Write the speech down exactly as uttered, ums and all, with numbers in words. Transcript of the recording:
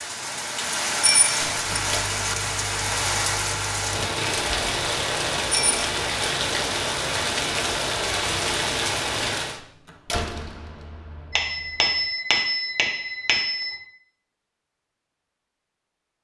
(no speech)